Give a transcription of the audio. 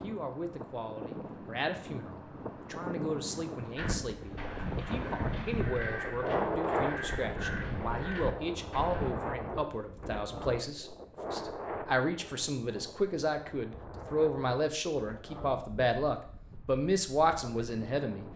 You are with the quality, or at a funeral, trying to go to sleep when you ain't sleepy. If you are anywheres where overdue for your discretion, why you will itch all over and upward of 1,000 places. I reached for some of it as quick as I could to throw over my left shoulder and keep off the bad luck, but Miss Watson was ahead of me,